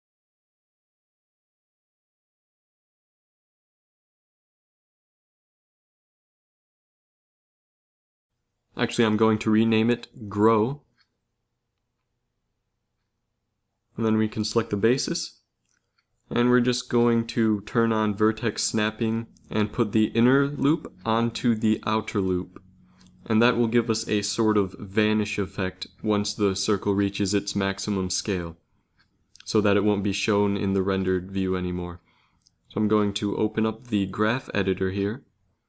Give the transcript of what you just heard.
Actually, I'm going to rename it Grow. And then we can select the basis. And we're just going to turn on vertex snapping and put the inner loop onto the outer loop. And that will give us a sort of vanish effect once the circle reaches its maximum scale, so that it won't be shown in the rendered view anymore. So I'm going to open up the graph editor here,